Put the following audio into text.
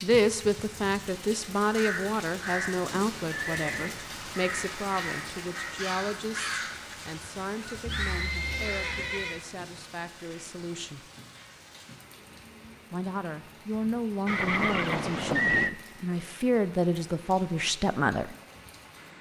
This, with the fact that this body of water has no outlet whatever, makes a problem to which geologists and scientific men have failed to give a satisfactory solution. My daughter, you are no longer married as you should be, and I feared that it is the fault of your stepmother.